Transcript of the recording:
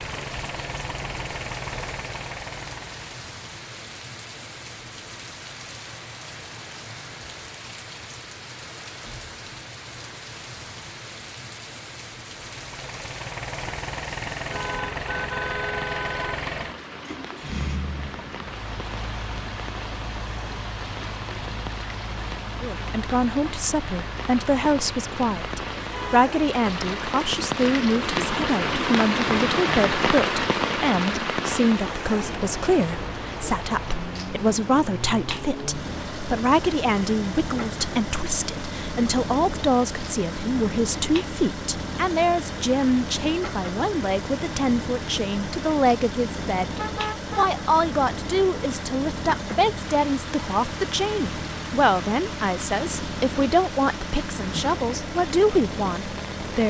And gone home to supper, and the house was quiet. Raggedy Andy cautiously moved his head out from under the little red quilt and, seeing that the coast was clear, sat up. It was a rather tight fit, but Raggedy Andy wiggled and twisted until all the dolls could see of him were his 2 feet. And there's Jim, chained by one leg with a 10-foot chain to the leg of his bed. Why, all you got to do is to lift up the bedstead and slip off the chain. Well then, I says, if we don't want the picks and shovels, what do we want? There